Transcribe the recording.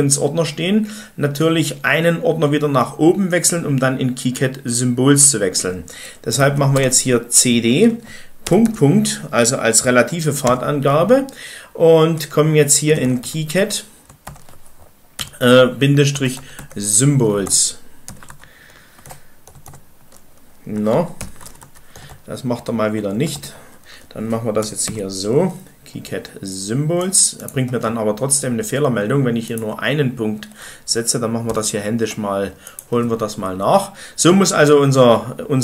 Ordner stehen, natürlich einen Ordner wieder nach oben wechseln, um dann in KiCad Symbols zu wechseln. Deshalb machen wir jetzt hier CD, Punkt, also als relative Pfadangabe und kommen jetzt hier in KiCad Symbols. No, das macht er mal wieder nicht. Dann machen wir das jetzt hier so. KiCad Symbols. Er bringt mir dann aber trotzdem eine Fehlermeldung, wenn ich hier nur einen Punkt setze. Dann machen wir das hier händisch mal, holen wir das mal nach. So muss also unser